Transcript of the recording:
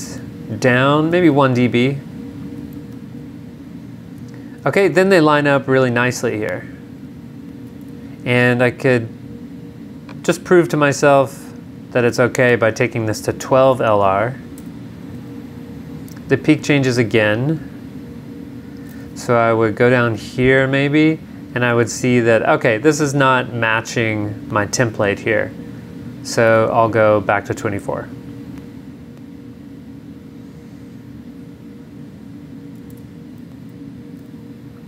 down maybe 1 dB. Okay, then they line up really nicely here. And I could just prove to myself that it's okay by taking this to 12 LR. The peak changes again. So I would go down here maybe, and I would see that, okay, this is not matching my template here. So I'll go back to 24.